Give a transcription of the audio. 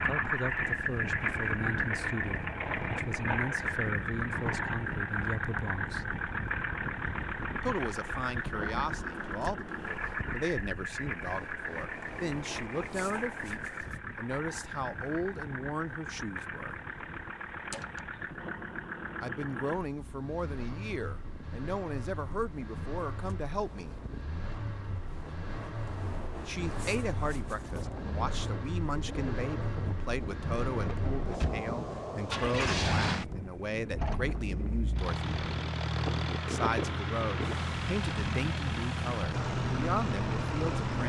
Clark put up with a flourish before the Manton Studio, which was an immense affair of reinforced concrete in the Upper Bronx. Toto was a fine curiosity to all the people, for they had never seen a dog before. Then she looked down at her feet and noticed how old and worn her shoes were. I've been groaning for more than a year, and no one has ever heard me before or come to help me. She ate a hearty breakfast and watched a wee munchkin baby who played with Toto and pulled his tail and crowed and laughed in a way that greatly amused Dorothy. The sides of the road, painted a dainty blue color, and beyond them were fields of